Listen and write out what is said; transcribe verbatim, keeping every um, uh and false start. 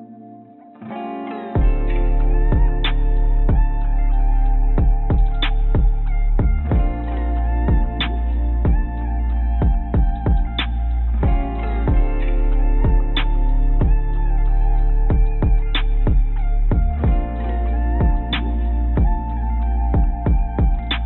(no speech)